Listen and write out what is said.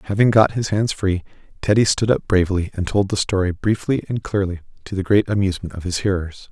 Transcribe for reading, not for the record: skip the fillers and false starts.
Having got his hands free, Teddy stood up bravely and told the story briefly and clearly, to the great amusement of his hearers.